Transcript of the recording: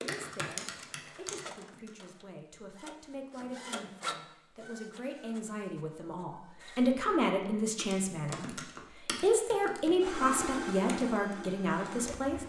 Instead, it just got the preacher's way to affect to make light of anything that was a great anxiety with them all, and to come at it in this chance manner. Is there any prospect yet of our getting out of this place?